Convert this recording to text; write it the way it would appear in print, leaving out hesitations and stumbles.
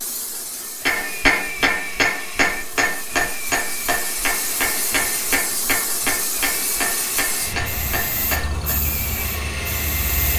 (no speech)